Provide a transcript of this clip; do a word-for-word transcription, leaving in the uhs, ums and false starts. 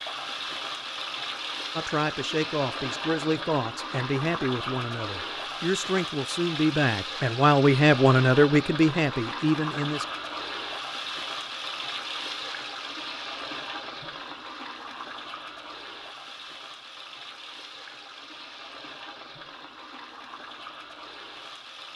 I tried to shake off these grisly thoughts and be happy with one another. Your strength will soon be back, and while we have one another, we can be happy even in this.